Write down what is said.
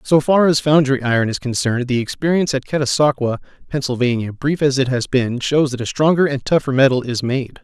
So far as foundry iron is concerned, the experience at Catasauqua, Pennsylvania, brief as it has been, shows that a stronger and tougher metal is made.